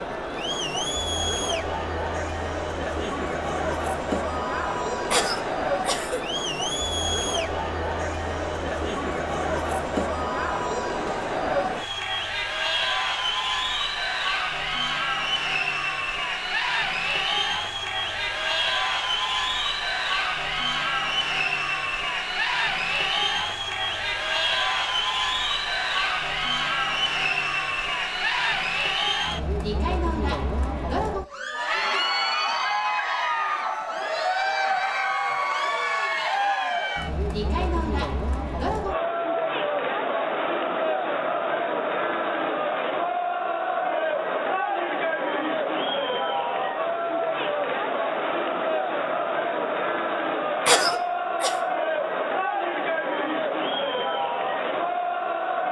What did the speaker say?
(no speech)